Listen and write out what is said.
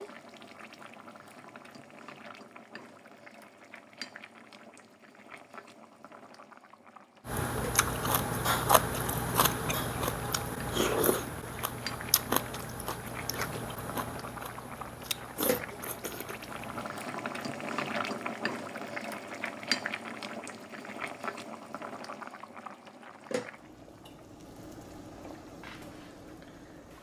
(no speech)